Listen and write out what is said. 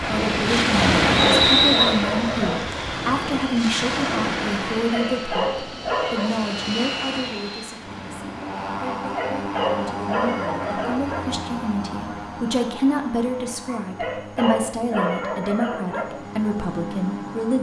our position as people we know who, after having shaken off a whole year report, acknowledge no other religious supremacy, into the number of common Christianity, which I cannot better describe than by styling it a democratic and republican religion.